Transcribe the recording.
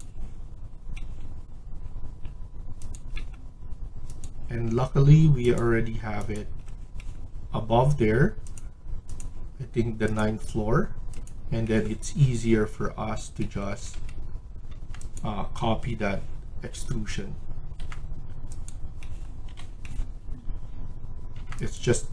And luckily we already have it above there, I think the 9th floor, and then it's easier for us to just copy that extrusion. It's just